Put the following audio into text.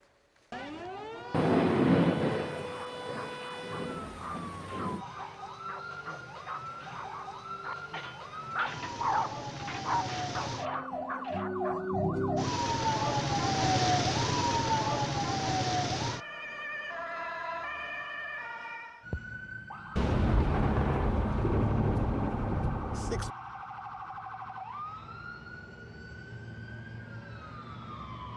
6